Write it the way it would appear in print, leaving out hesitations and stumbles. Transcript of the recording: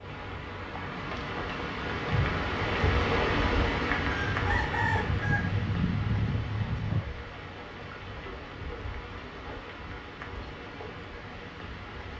(no speech)